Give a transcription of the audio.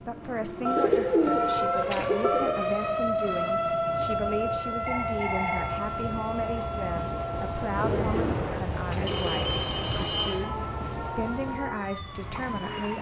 But for a single instant she forgot recent events and doings. She believed she was indeed in her happy home at East Lynne, a proud woman, an honored wife. Pursued, bending her eyes determinately